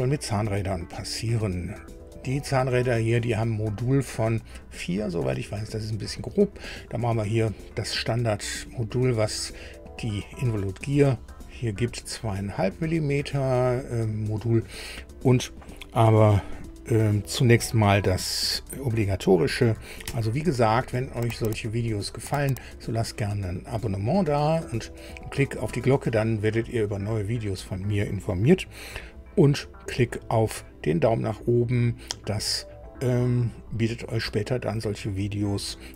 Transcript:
mit Zahnrädern passieren. Die Zahnräder hier, die haben ein Modul von 4, soweit ich weiß, das ist ein bisschen grob. Da machen wir hier das Standardmodul, was die Involute Gear hier gibt, 2,5 mm Modul und aber zunächst mal das obligatorische. Also wie gesagt, wenn euch solche Videos gefallen, so lasst gerne ein Abonnement da und klickt auf die Glocke, dann werdet ihr über neue Videos von mir informiert. Und klickt auf den Daumen nach oben, das bietet euch später dann solche Videos